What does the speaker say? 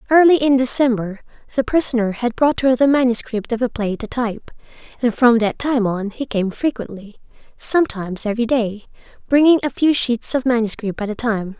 Early in December, the prisoner had brought her the manuscript of a play to type, and from that time on he came frequently, sometimes every day, bringing a few sheets of manuscript at a time.